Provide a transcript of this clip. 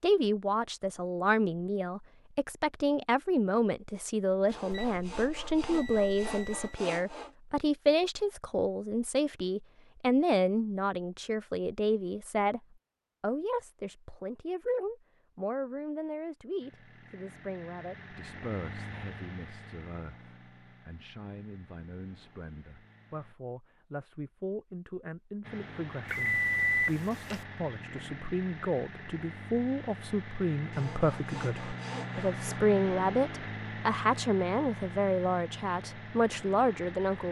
Davy watched this alarming meal, expecting every moment to see the little man burst into a blaze and disappear, but he finished his coals in safety, and then, nodding cheerfully at Davy, said, "Oh yes, there's plenty of room, more room than there is to eat, for the spring rabbit. Disperse the heavy mists of earth, and shine in thine own splendour. Wherefore, lest we fall into an infinite regression, we must acknowledge the Supreme God to be full of supreme and perfect good." Of Spring Rabbit, a hatcher man with a very large hat, much larger than Uncle